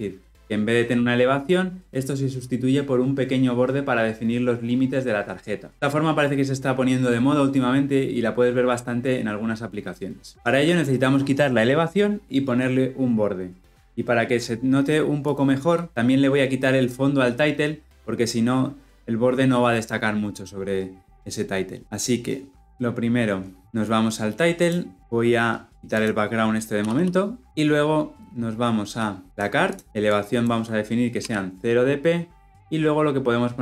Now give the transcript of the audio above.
decir, que en vez de tener una elevación, esto se sustituye por un pequeño borde para definir los límites de la tarjeta. Esta forma parece que se está poniendo de moda últimamente y la puedes ver bastante en algunas aplicaciones. Para ello necesitamos quitar la elevación y ponerle un borde. Y para que se note un poco mejor, también le voy a quitar el fondo al title, porque si no, el borde no va a destacar mucho sobre ese title. Así que, lo primero, nos vamos al title, voy a quitar el background de momento y luego nos vamos a la card, elevación vamos a definir que sean 0 dp y luego lo que podemos poner